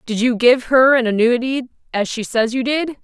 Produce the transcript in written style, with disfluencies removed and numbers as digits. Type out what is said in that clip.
Did you give her an annuity, as she says you did?